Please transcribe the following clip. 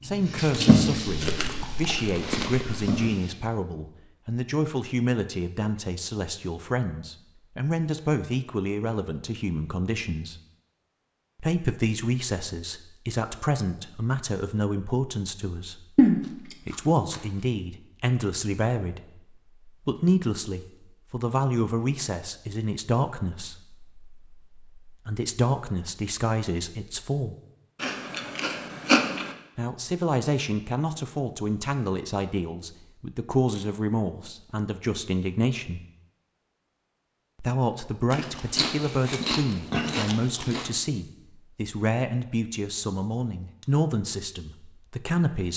The same curse and suffering vitiate Agrippa's ingenious parable and the joyful humility of Dante's celestial friends, and renders both equally irrelevant to human conditions. The shape of these recesses is at present a matter of no importance to us. It was, indeed, endlessly varied, but needlessly, for the value of a recess is in its darkness, and its darkness disguises its form. Now, civilization cannot afford to entangle its ideals with the causes of remorse and of just indignation. Thou art the bright particular bird of plumage I most hope to see this rare and beauteous summer morning. Northern system, the canopies